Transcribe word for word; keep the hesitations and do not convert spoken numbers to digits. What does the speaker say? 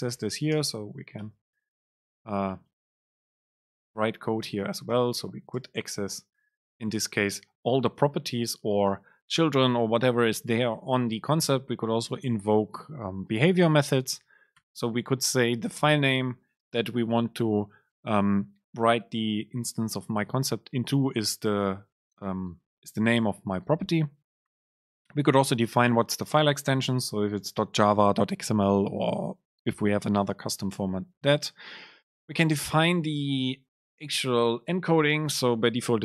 access this here, so we can uh, write code here as well. So we could access, in this case, all the properties or children or whatever is there on the concept. We could also invoke um, behavior methods. So we could say the file name that we want to um, write the instance of my concept into is the um, is the name of my property. We could also define what's the file extension. So if it's .java, .xml, or if we have another custom format, that we can define the actual encoding. So by default,